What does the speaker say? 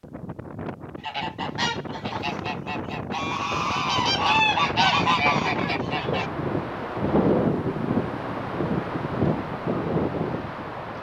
(no speech)